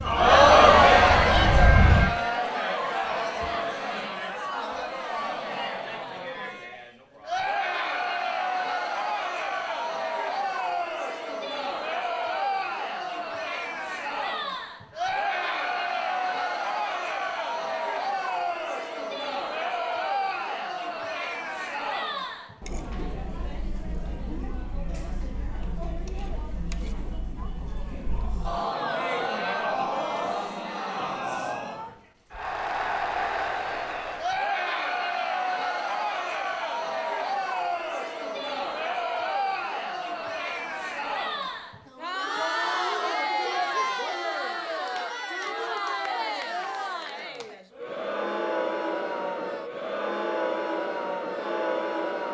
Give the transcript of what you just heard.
(no speech)